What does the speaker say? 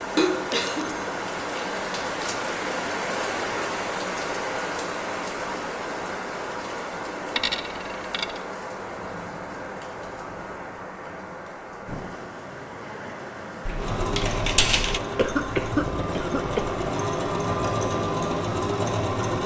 (no speech)